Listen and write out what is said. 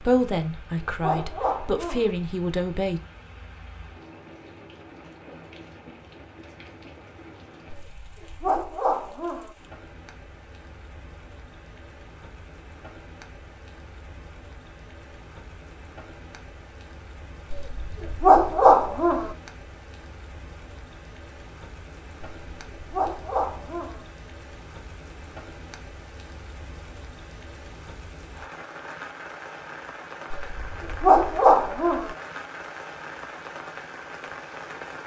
"Go then," I cried, but fearing he would obey.